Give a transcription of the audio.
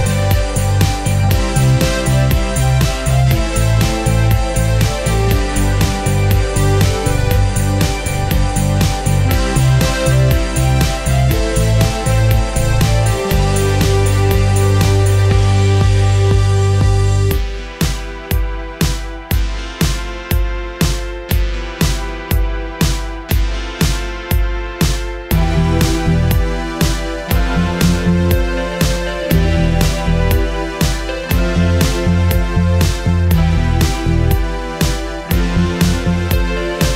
(no speech)